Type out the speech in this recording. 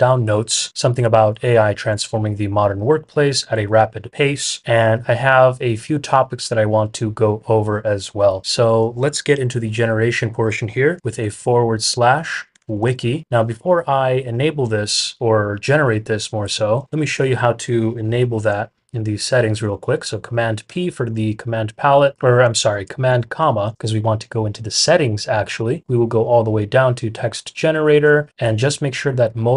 down notes, something about AI transforming the modern workplace at a rapid pace. And I have a few topics that I want to go over as well. So let's get into the generation portion here with a /wiki. Now, before I enable this or generate this more so, let me show you how to enable that in these settings real quick. So Command P for the command palette, or I'm sorry, Command comma, because we want to go into the settings actually. We will go all the way down to text generator and just make sure that most